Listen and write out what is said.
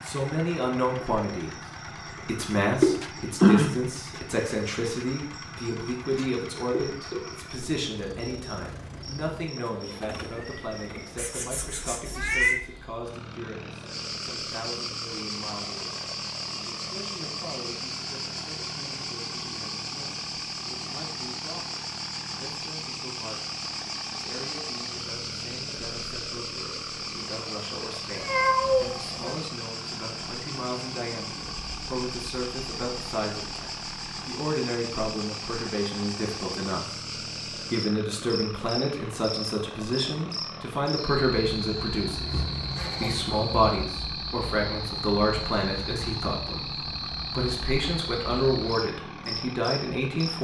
So many unknown quantities. Its mass, its distance, its eccentricity, the obliquity of its orbit, its position at any time. Nothing known in fact about the planet except the microscopic disturbance it caused in Uranus, some 1,000 million miles away. The explosion that followed uses a suspected which might be wrong. Let's don't be so hard. This area being about the same as that of Central Europe, without Russia or Spain. And the smallest known is about 20 miles in diameter, or with a surface about the size of a cat. The ordinary problem of perturbation is difficult enough. Given a disturbing planet in such and such a position, to find the perturbations it produces. These small bodies, or fragments of the large planet as he thought them. But his patience went unrewarded, and he died in 1840.